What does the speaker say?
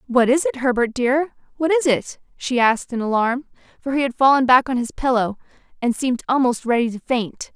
"What is it, Herbert dear? What is it?" she asked in alarm, for he had fallen back on his pillow and seemed almost ready to faint.